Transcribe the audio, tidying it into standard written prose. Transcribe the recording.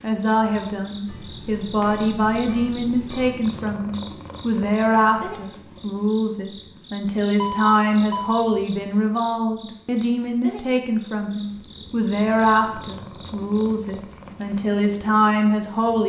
as I have done. His body by a demon is taken from it, who thereafter rules it until his time has wholly been revolved. A demon is taken from him, who thereafter rules it until his time has wholly